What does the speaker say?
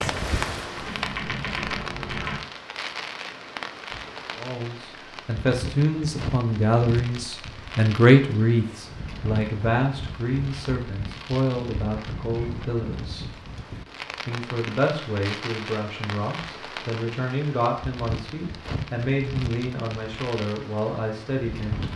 walls, and festoons upon galleries, and great wreaths, like vast green serpents, coiled about the cold pillars. Looking for the best way through the brush and rocks, then returning got him on his feet, and made him lean on my shoulder while I steadied him